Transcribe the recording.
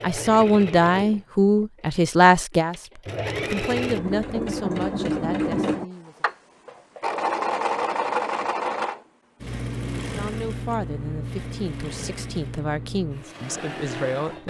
I saw one die who, at his last gasp, complained of nothing so much as that destiny was not no farther than the 15th or 16th of our kings of Israel.